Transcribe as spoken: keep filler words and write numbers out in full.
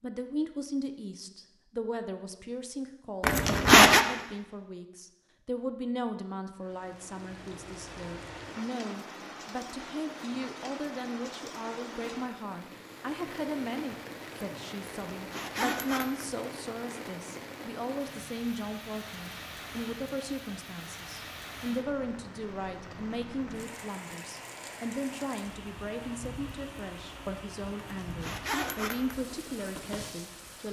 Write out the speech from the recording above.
But the wind was in the east, the weather was piercing cold, as it had been for weeks. There would be no demand for light summer goods this year. No, but to hate you older than what you are will break my heart. I have had a many, said she, sobbing, but none so sore as this. Be always the same John Portman, in whatever circumstances, endeavoring to do right and making great blunders, and then trying to be brave and setting to afresh for his own anger, by being particularly careful